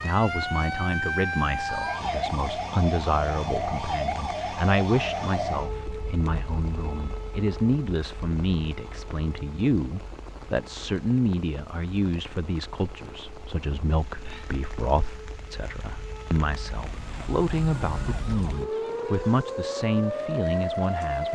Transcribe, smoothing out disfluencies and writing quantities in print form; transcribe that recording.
Now was my time to rid myself of this most undesirable companion, and I wished myself in my own room. It is needless for me to explain to you that certain media are used for these cultures, such as milk, beef broth, etc. Myself floating about the room with much the same feeling as one has